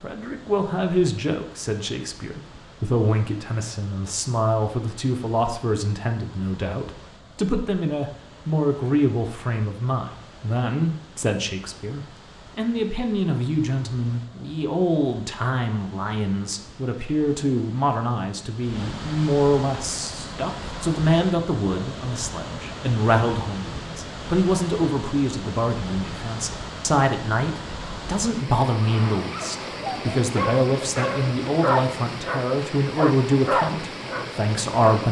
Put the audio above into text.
"Frederick will have his joke," said Shakespeare, with a wink at Tennyson and a smile for the two philosophers intended, no doubt, to put them in a more agreeable frame of mind. "Then," said Shakespeare, "in the opinion of you gentlemen, the old-time lions would appear to modern eyes to be more or less stuffed." So the man got the wood on the sledge and rattled homewards, but he wasn't overpleased at the bargain, you may fancy. Side at night doesn't bother me in the least, because the bailiffs let in the old life-front terror to an overdue account, thanks to our